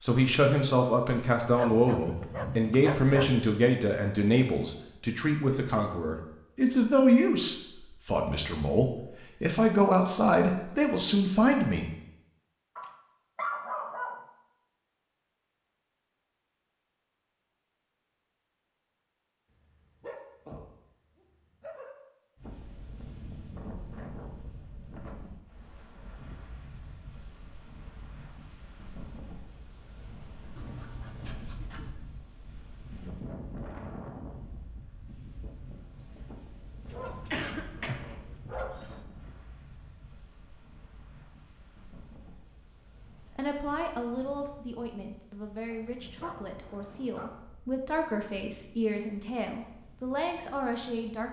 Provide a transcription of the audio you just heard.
So he shut himself up in Castel Nuovo, and gave permission to Gaeta and to Naples to treat with the conqueror. "It's of no use," thought Mr. Mole. "If I go outside, they will soon find me." And apply a little of the ointment of a very rich chocolate or seal, with darker face, ears, and tail. The legs are a shade darker